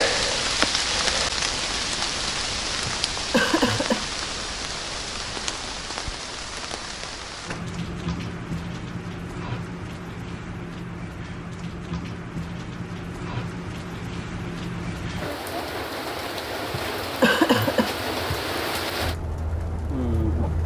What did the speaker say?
(no speech)